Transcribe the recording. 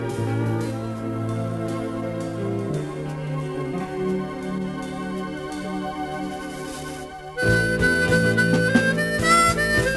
(no speech)